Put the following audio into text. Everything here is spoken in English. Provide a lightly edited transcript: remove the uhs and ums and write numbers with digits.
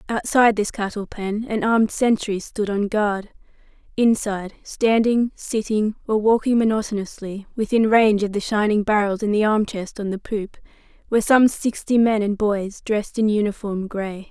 Outside this cattle pen, an armed sentry stood on guard. Inside, standing, sitting, or walking monotonously, within range of the shining barrels in the arm chest on the poop, were some 60 men and boys dressed in uniform grey.